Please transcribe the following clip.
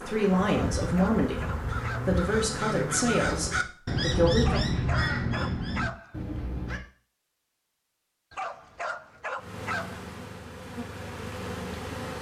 3 lions of Normandy, the diverse colored sails, the gilded